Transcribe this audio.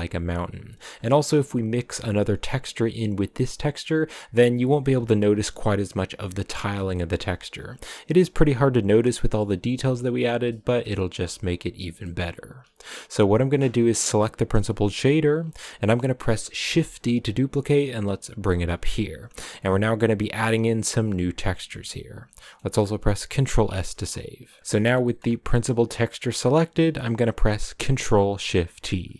like a mountain. And also if we mix another texture in with this texture, then you won't be able to notice quite as much of the tiling of the texture. It is pretty hard to notice with all the details that we added, but it'll just make it even better. So what I'm going to do is select the principled shader, and I'm going to press Shift-D to duplicate, and let's bring it up here. And we're now going to be adding in some new textures here. Let's also press Ctrl-S to save. So now with the principled texture selected, I'm going to press Ctrl-Shift-T.